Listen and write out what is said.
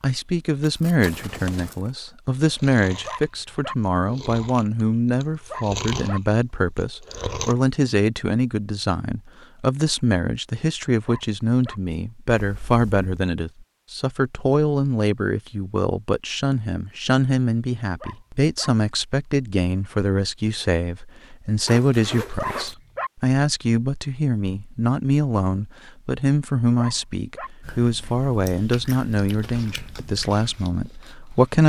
I speak of this marriage, returned Nicholas, of this marriage fixed for tomorrow by one who never faltered in a bad purpose, or lent his aid to any good design, of this marriage, the history of which is known to me, better, far better than it is. Suffer toil and labor if you will, but shun him and be happy. Bate some expected gain for the risk you save, and say what is your price. I ask you but to hear me, not me alone, but him for whom I speak, who is far away and does not know your danger at this last moment. What can